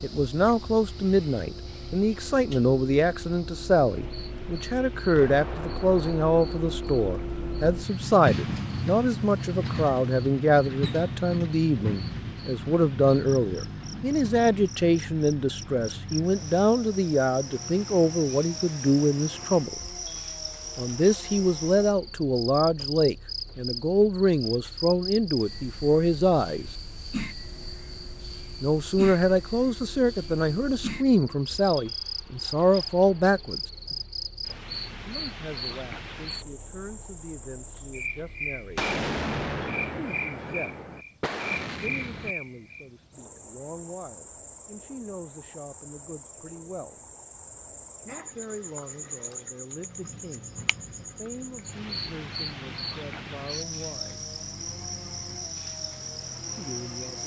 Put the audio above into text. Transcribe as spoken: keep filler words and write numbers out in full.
It was now close to midnight, and the excitement over the accident to Sally, which had occurred after the closing hour for the store, had subsided, not as much of a crowd having gathered at that time of the evening as would have done earlier. In his agitation and distress he went down to the yard to think over what he could do in this trouble. On this he was led out to a large lake, and a gold ring was thrown into it before his eyes. No sooner had I closed the circuit than I heard a scream from Sally, and saw her fall backwards. A month has elapsed since the occurrence of the events we have just narrated. Susan's death has been in the family, so to speak, a long while, and she knows the shop and the goods pretty well. Not very long ago there lived a king, the fame of whose wisdom was spread far and wide. You and your